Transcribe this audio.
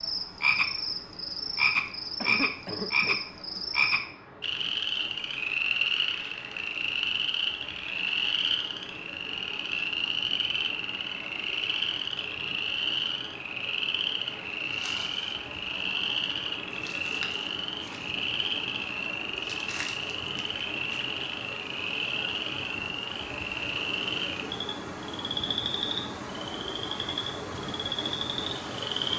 (no speech)